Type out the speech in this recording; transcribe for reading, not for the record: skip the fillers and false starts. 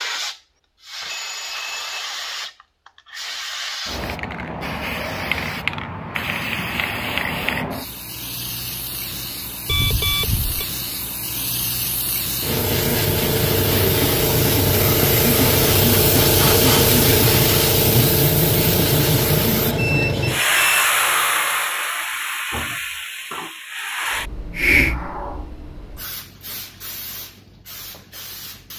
(no speech)